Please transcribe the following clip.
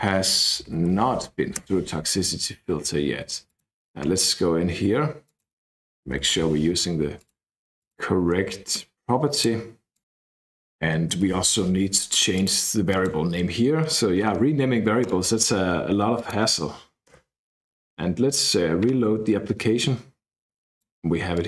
has not been through a toxicity filter yet. Let's go in here, make sure we're using the correct property. And we also need to change the variable name here. So yeah, renaming variables, that's a lot of hassle. And let's reload the application. We have it